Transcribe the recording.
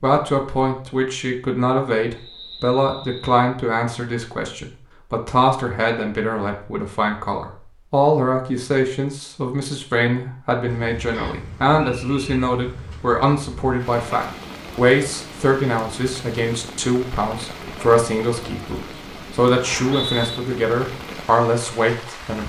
But to a point which she could not evade, Bella declined to answer this question, but tossed her head and bit her lip with a fine color. All her accusations of Mrs. Vrain had been made generally, and, as Lucy noted, were unsupported by fact. Weighs 13 ounces against 2 pounds for a single ski boot, so that shoe and finesse put together are less weight than a